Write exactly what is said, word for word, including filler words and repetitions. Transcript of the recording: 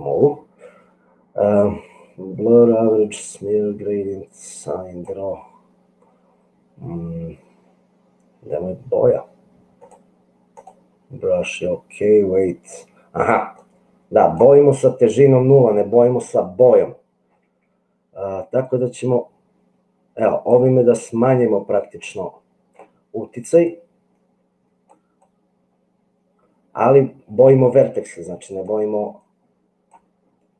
mol. Uh, blur average, smear gradient, sign draw. Mm. Den med boja. Brush je ok, wait. Aha, da, bojimo sa težinom nula, ne bojimo sa bojom. Uh, tako da ćemo, evo, ovime da smanjimo praktično uticaj, ali bojimo vertekse, znači ne bojimo